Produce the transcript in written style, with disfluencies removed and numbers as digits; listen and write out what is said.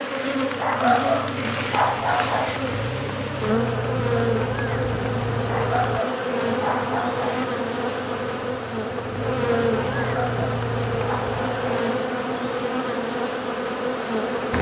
(no speech)